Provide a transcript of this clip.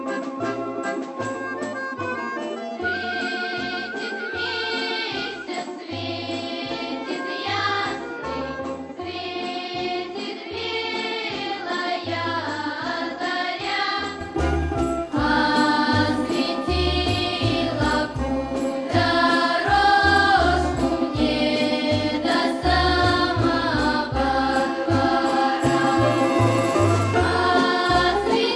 (no speech)